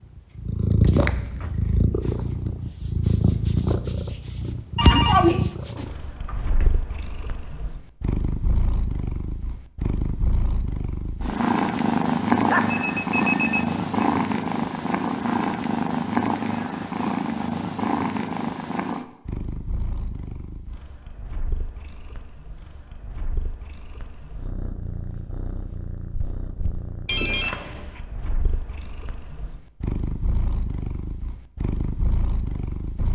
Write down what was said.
(no speech)